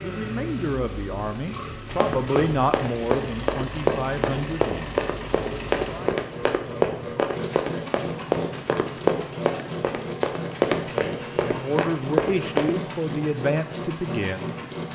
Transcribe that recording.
The remainder of the army, probably not more than 2,500 men. Orders were issued for the advance to begin.